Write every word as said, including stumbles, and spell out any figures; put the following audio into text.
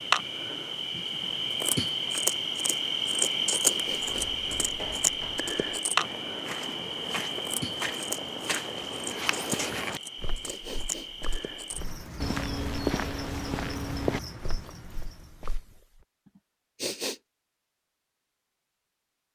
(no speech)